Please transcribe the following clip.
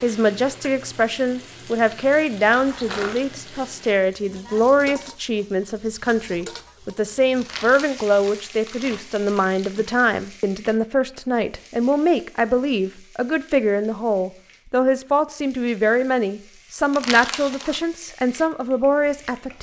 His majestic expression would have carried down to the latest posterity the glorious achievements of his country with the same fervent glow which they produced on the mind of the time than the first night, and will make, I believe, a good figure in the whole, though his faults seem to be very many, some of natural deficience, and some of laborious affectation.